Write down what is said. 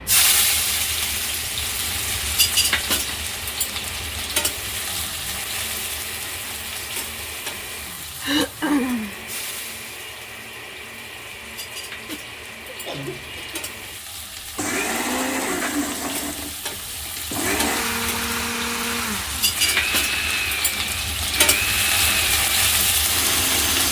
(no speech)